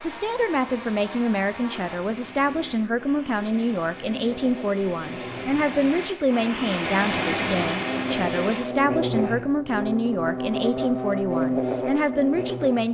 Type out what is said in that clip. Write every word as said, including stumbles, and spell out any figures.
The standard method for making American cheddar was established in Herkimer County, New York in eighteen forty-one, and has been rigidly maintained down to this day. Cheddar was established in Herkimer County, New York in eighteen forty-one, and has been rigidly maintained